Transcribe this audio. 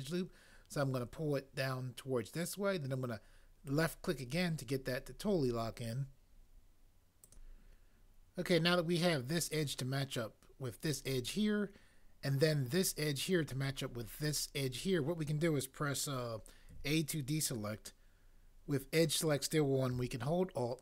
loop. So I'm going to pull it down towards this way. Then I'm going to left click again to get that to totally lock in. Okay, now that we have this edge to match up with this edge here, and then this edge here to match up with this edge here, what we can do is press A to deselect. With edge select still on, we can hold Alt,